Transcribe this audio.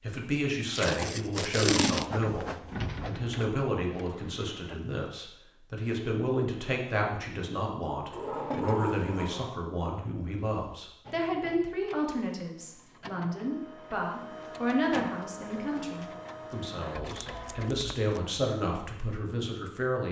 If it be as you say, he will have shown himself noble, and his nobility will have consisted in this, that he has been willing to take that which he does not want, in order that he may succor one whom he loves. There had been 3 alternatives: London, Bath, or another house in the country. Themselves, and Mrs. Dale had said enough to put her visitor fairly